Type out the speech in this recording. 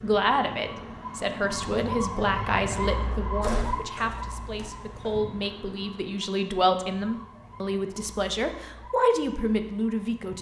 "Glad of it," said Hurstwood, his black eyes lit with the warmth which half displaced the cold make-believe that usually dwelt in them. With displeasure, "Why do you permit Ludovico to